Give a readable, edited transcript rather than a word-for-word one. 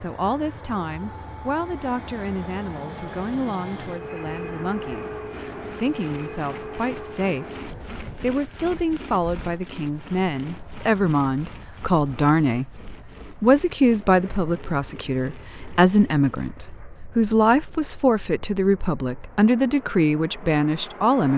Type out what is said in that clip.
So all this time, while the doctor and his animals were going along towards the land of the monkeys, thinking themselves quite safe, they were still being followed by the King's men. Evrémonde, called Darnay, was accused by the public prosecutor as an emigrant, whose life was forfeit to the Republic under the decree which banished all emigrants